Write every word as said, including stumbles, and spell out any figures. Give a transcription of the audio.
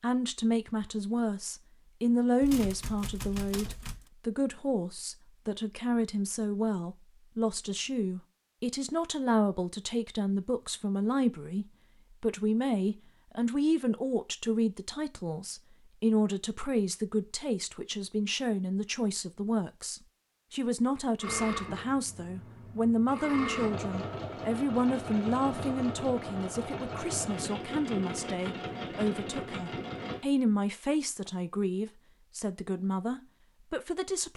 And to make matters worse, in the loneliest part of the road, the good horse, that had carried him so well, lost a shoe. It is not allowable to take down the books from a library, but we may, and we even ought to read the titles, in order to praise the good taste which has been shown in the choice of the works. She was not out of sight of the house, though, when the mother and children, every one of them laughing and talking as if it were Christmas or Candlemas Day, overtook her. "Pain in my face that I grieve," said the good mother, "but for the disappointment